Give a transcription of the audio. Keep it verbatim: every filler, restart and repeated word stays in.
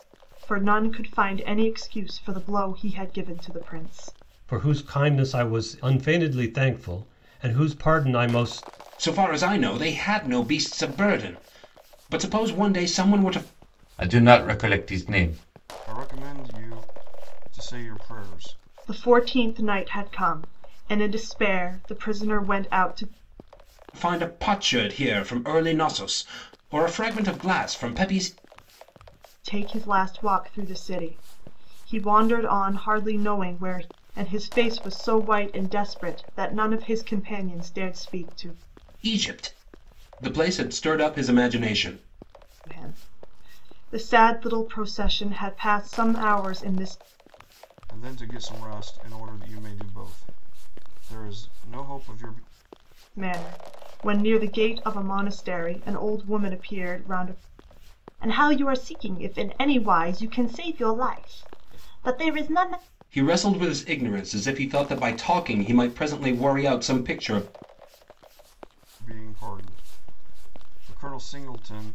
for none could find any excuse for the blow he had given to the prince. For whose kindness I was unfeignedly thankful, and whose pardon I most... So far as I know, they had no beasts of burden. But suppose one day someone were to... I do not recollect his name. I recommend you to say your prayers. The fourteenth night had come, and in despair the prisoner went out to... find a potsherd here from early Knossos, or a fragment of glass from Pepi's... take his last walk through the city. He wandered on, hardly knowing where he... and his face was so white and desperate that none of his companions dared speak to Egypt. The place had stirred up his imagination. The sad little procession had passed some hours in this... and then to get some rest in order that you may do both. There is no hope of your... manner, when near the gate of a monastery an old woman appeared round a... and how you are seeking if in any wise you can save your life. But there is none... He wrestled with his ignorance as if he thought that by talking he might presently worry out some picture of... being pardoned. The Colonel Singleton